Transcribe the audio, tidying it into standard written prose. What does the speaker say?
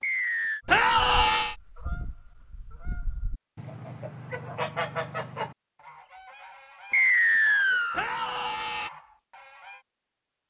(no speech)